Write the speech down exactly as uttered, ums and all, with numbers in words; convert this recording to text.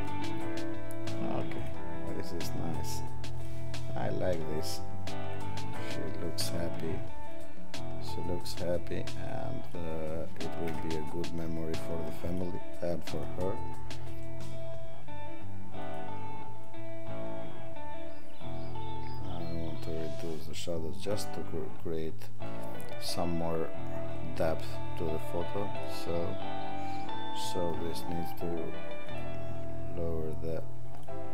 Okay, this is nice. I like this. She looks happy. She looks happy, and uh, it will be a good memory for the family and for her. I want to reduce the shadows just to create some more depth to the photo. So, so this needs to lower the